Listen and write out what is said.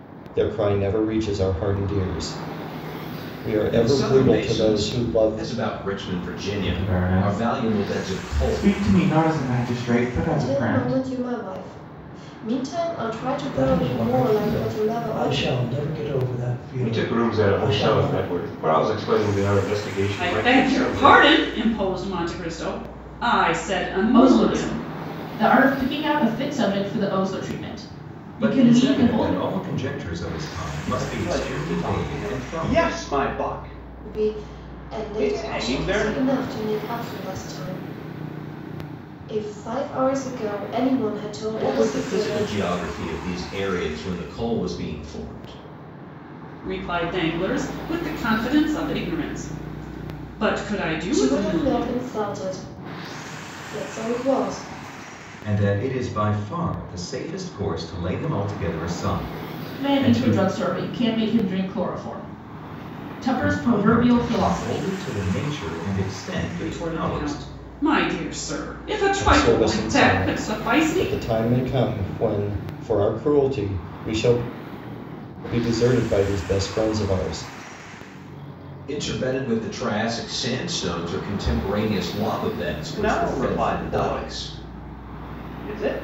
Their cry never reaches our hardened ears. We are ever brutal to those who love. As about Richmond, Virginia, our valuable beds of coal. Speak to me not as a magistrate, but as a friend. I lend you my life. Meantime, I'll try to grow more like what you love. I shall never get over that feeling. We took rooms at a hotel in Medworth, where I was explaining the investigation. I beg your pardon, imposed Monte Cristo. I said Osloism. The art of picking out a fit subject for the Oslo treatment. But it is evident that all conjectures of his kind must be extremely vague and firm. Yes, my buck. It's hanging there. Enough to make up for last time. If 5 hours ago anyone had told us... What was the physical geography of these areas when the coal was being formed? Replied Danglars with the confidence of ignorance. But could I do with the million? She would have felt insulted. Yet so it was. And that it is by far the safest course to lay them all together aside. Man into a drugstore, but you can't make him drink chloroform. Tupper's proverbial philosophy. To the nature and extent of ours. My dear sir, if a trifle like that could suffice me... The time may come when, for our cruelty, we shall be deserted by these best friends of ours. Interbedded with the Triassic sandstones or contemporaneous lava beds, which were fed by the dogs. Is it?